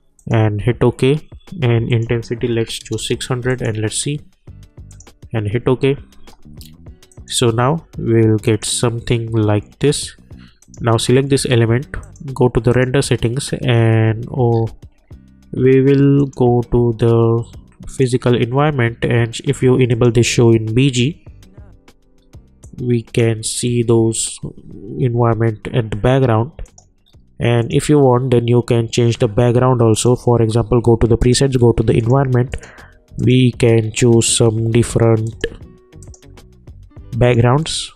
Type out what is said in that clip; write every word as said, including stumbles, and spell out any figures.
and hit OK, and intensity let's choose six hundred and let's see, and hit OK. So now we'll get something like this. Now select this element, go to the render settings, and oh we will go to the physical environment, and if you enable this show in B G, we can see those environment at the background. And if you want, then you can change the background also. For example, go to the presets, go to the environment, we can choose some different backgrounds.